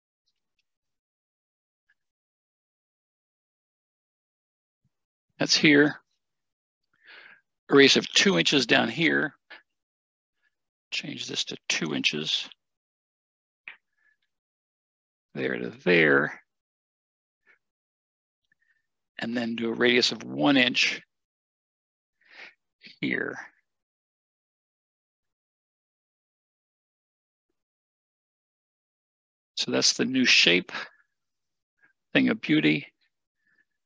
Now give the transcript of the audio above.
That's here. Erase of 2 inches down here. Change this to 2 inches. There to there. And then do a radius of 1 inch here. So that's the new shape, thing of beauty.